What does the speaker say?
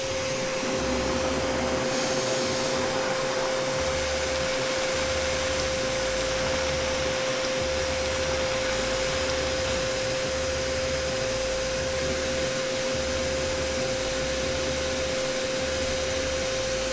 (no speech)